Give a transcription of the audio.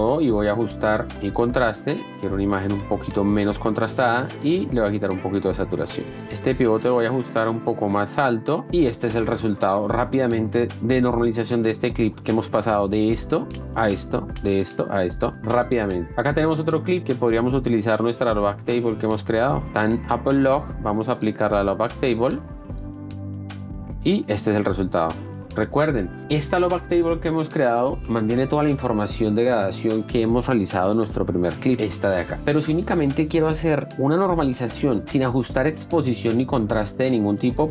Y voy a ajustar mi contraste. Quiero una imagen un poquito menos contrastada y le voy a quitar un poquito de saturación. Este pivote lo voy a ajustar un poco más alto y este es el resultado rápidamente de normalización de este clip que hemos pasado de esto a esto, de esto a esto rápidamente. Acá tenemos otro clip que podríamos utilizar nuestra Lovac Table que hemos creado. Está en Apple Log, vamos a aplicar la Lovac Table y este es el resultado. Recuerden, esta Lovac Table que hemos creado mantiene toda la información de gradación que hemos realizado en nuestro primer clip, esta de acá. Pero si únicamente quiero hacer una normalización sin ajustar exposición ni contraste de ningún tipo,